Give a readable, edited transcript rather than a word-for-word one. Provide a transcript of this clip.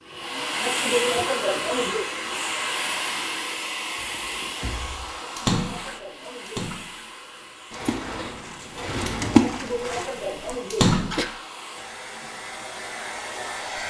(no speech)